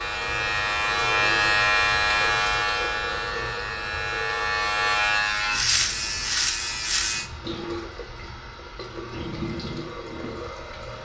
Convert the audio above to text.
(no speech)